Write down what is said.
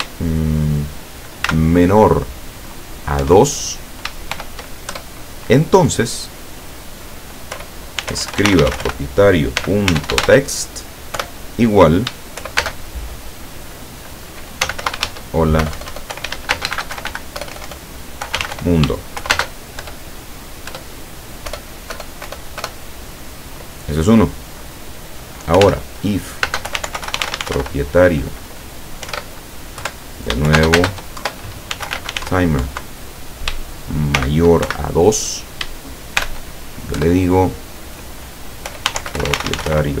menor a 2, entonces escriba propietario.text igual hola mundo. Eso es 1. Ahora, if propietario, de nuevo timer mayor a 2, yo le digo propietario